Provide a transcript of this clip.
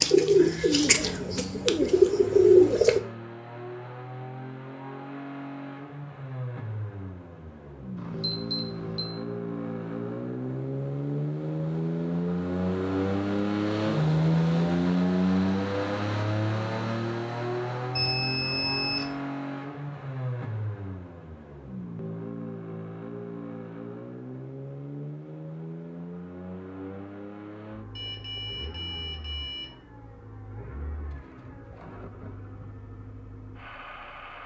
(no speech)